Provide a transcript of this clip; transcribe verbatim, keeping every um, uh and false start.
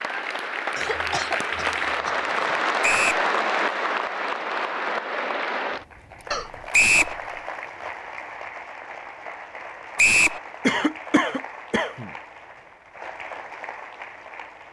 (no speech)